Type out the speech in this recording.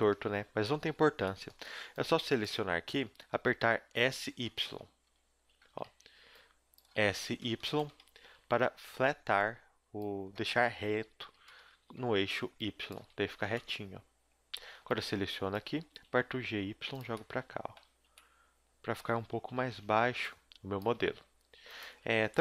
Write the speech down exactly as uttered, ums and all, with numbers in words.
torto, né? Mas não tem importância. É só selecionar aqui, apertar S Y. Ó, S Y para flatar, o, deixar reto no eixo Y. Daí fica retinho. Agora eu seleciono aqui, aperto o G Y, jogo para cá, para ficar um pouco mais baixo o meu modelo. É,